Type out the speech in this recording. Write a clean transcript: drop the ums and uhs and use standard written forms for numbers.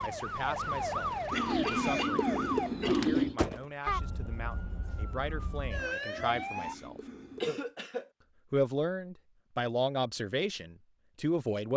I surpassed myself, the suffering. I carried my own ashes to the mountain, a brighter flame I contrived for myself, who have learned, by long observation, to avoid what